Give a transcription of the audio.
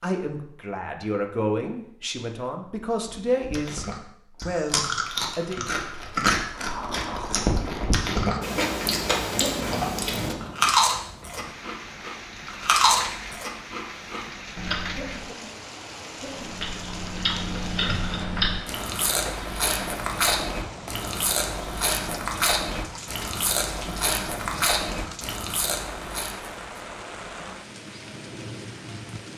I am glad you're a-going, she went on, because today is, well, a day...